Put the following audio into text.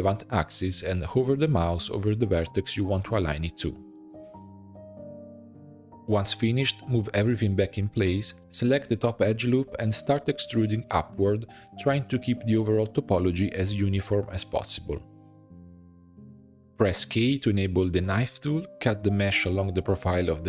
relevant axis and hover the mouse over the vertex you want to align it to. Once finished, move everything back in place, select the top edge loop and start extruding upward, trying to keep the overall topology as uniform as possible. Press K to enable the knife tool, cut the mesh along the profile of the